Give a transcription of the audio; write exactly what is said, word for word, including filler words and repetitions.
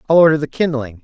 I'll order the kindling.